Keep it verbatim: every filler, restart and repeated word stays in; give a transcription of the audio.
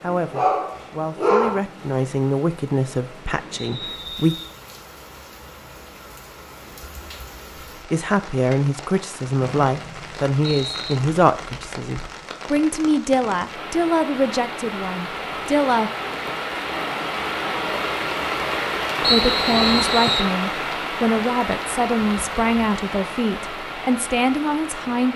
However, while fully recognising the wickedness of patching, we is happier in his criticism of life than he is in his art criticism. Bring to me Dilla, Dilla the rejected one, Dilla, where the corn was ripening, when a rabbit suddenly sprang out at their feet, and standing on its hind